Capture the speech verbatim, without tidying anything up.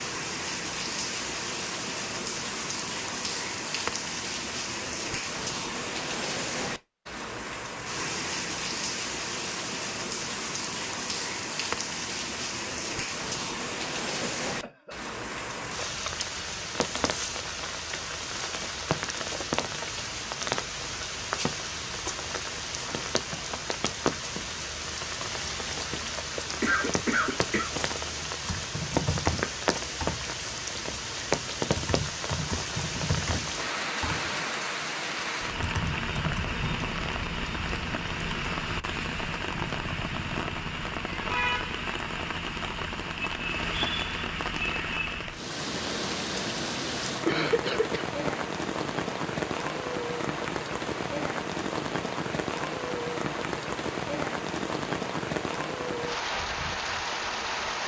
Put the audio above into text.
(no speech)